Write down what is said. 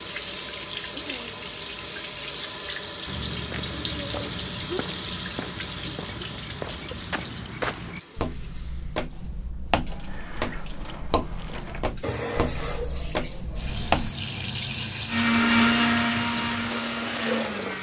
(no speech)